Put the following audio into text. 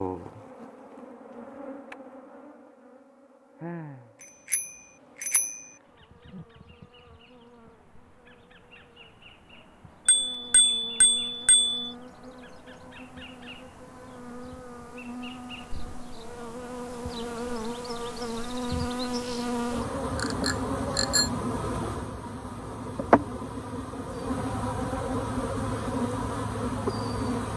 (no speech)